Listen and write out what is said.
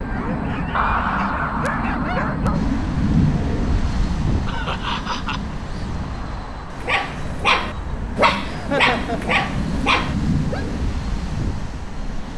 (no speech)